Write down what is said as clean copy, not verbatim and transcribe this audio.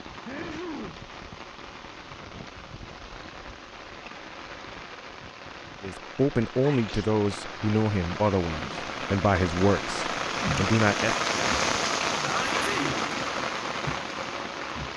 Is open only to those who know him otherwise than by his works, and do not